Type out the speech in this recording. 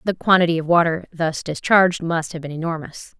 The quantity of water thus discharged must have been enormous.